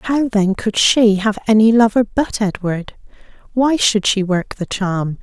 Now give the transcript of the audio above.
How then could she have any lover but Edward? Why should she work the charm,